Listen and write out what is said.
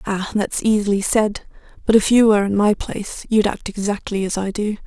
Ah, that's easily said, but if you were in my place, you'd act exactly as I do.